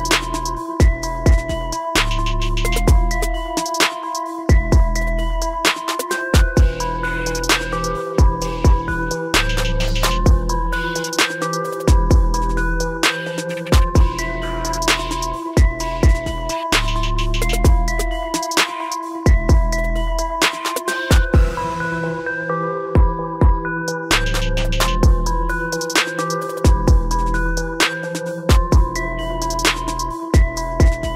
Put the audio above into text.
(no speech)